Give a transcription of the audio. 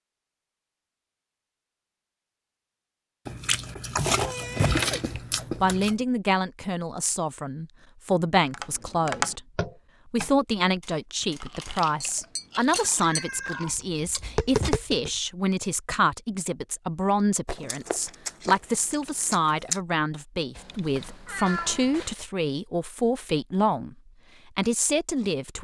By lending the gallant Colonel a sovereign, for the bank was closed. We thought the anecdote cheap at the price. Another sign of its goodness is if the fish, when it is cut, exhibits a bronze appearance, like the silver side of a round of beef, with from 2 to 3 or 4 feet long, and is said to live to